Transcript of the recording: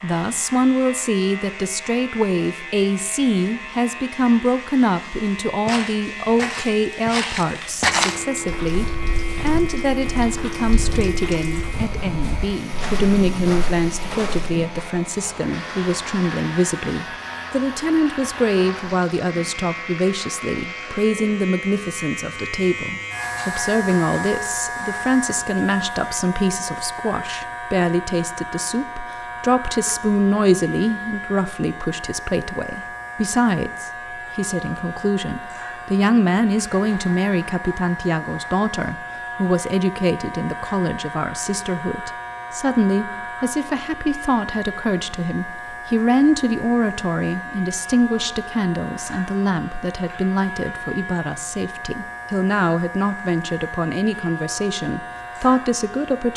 Thus, one will see that the straight wave AC has become broken up into all the OKL parts successively, and that it has become straight again at NB. The Dominican glanced furtively at the Franciscan, who was trembling visibly. The lieutenant was grave while the others talked vivaciously, praising the magnificence of the table. Observing all this, the Franciscan mashed up some pieces of squash, barely tasted the soup, dropped his spoon noisily, and roughly pushed his plate away. "Besides," he said in conclusion, "the young man is going to marry Capitan Tiago's daughter, who was educated in the college of our sisterhood." Suddenly, as if a happy thought had occurred to him, he ran to the oratory and extinguished the candles and the lamp that had been lighted for Ibarra's safety. Till now had not ventured upon any conversation, thought this a good opportunity